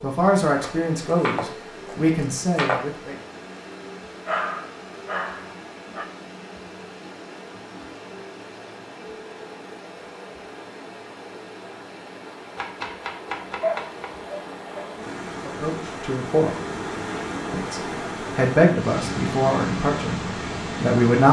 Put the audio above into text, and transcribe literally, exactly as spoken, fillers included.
So far as our experience goes, we can say with great approach to rapport. Had begged of us before our departure that we would not